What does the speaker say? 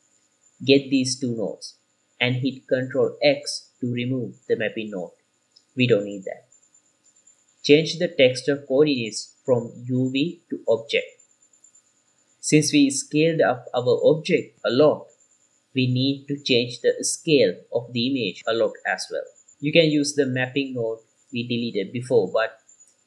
Get these two nodes and hit Ctrl X to remove the mapping node. We don't need that. Change the text of coordinates from UV to object. Since we scaled up our object a lot, we need to change the scale of the image a lot as well. You can use the mapping node we deleted before, but